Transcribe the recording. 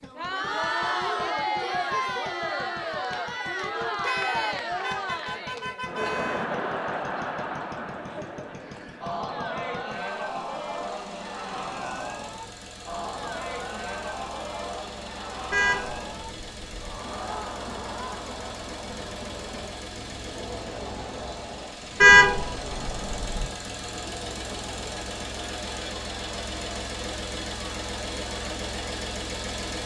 (no speech)